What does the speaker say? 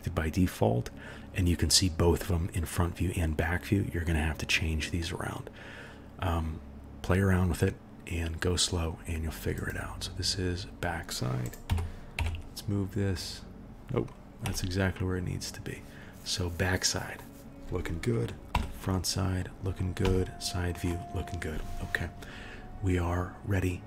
by default, and you can see both of them in front view and back view. You're going to have to change these around. Play around with it and go slow, and you'll figure it out. So this is backside. Let's move this. Nope, that's exactly where it needs to be. So backside, looking good. Front side, looking good. Side view, looking good. Okay, we are ready